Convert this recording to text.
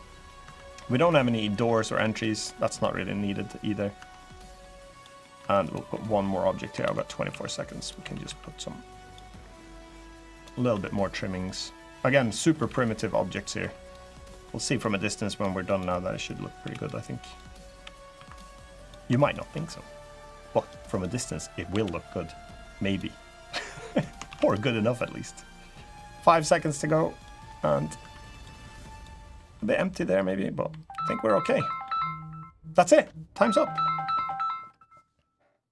We don't have any doors or entries. That's not really needed either. And we'll put one more object here. I've got 24 seconds. We can just put some a little bit more trimmings. Again, super primitive objects here. We'll see from a distance when we're done now that it should look pretty good, I think. You might not think so, but from a distance it will look good. Maybe. Or good enough at least. 5 seconds to go, and a bit empty there maybe, but I think we're okay. That's it. Time's up.